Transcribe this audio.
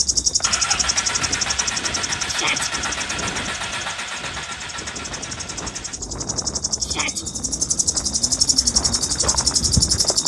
Shit.